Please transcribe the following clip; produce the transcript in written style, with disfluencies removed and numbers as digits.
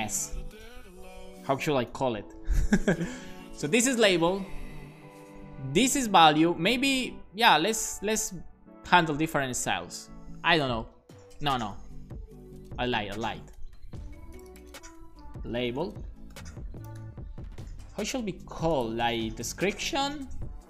mess. How should I call it? So this is label. This is value. Maybe, yeah, let's handle different styles. I don't know. No. I lied. Label. How should we call, like, description?